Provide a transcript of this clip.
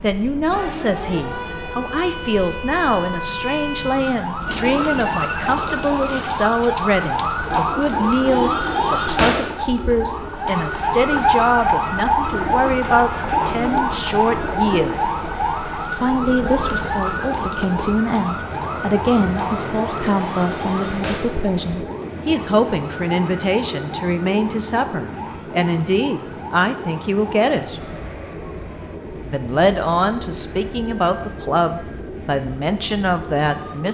"Then you know," says he, "how I feels now in a strange land, dreaming of my comfortable little cell at Reading, the good meals, the pleasant keepers, and a steady job with nothing to worry about for 10 short years." Finally this resource also came to an end, and again he sought counsel from the beautiful Persian. "He is hoping for an invitation to remain to supper, and indeed I think he will get it." Been led on to speaking about the club by the mention of that Mr.